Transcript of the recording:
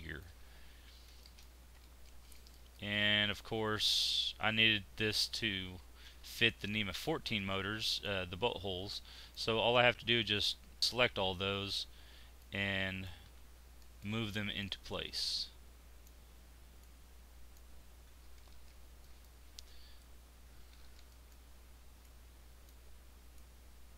here. And of course I needed this to fit the NEMA 14 motors, the bolt holes. So all I have to do is just select all those and move them into place.